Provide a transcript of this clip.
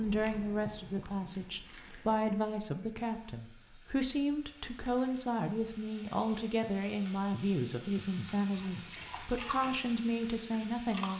during the rest of the passage by advice of the captain, who seemed to coincide with me altogether in my views of his insanity, but cautioned me to say nothing on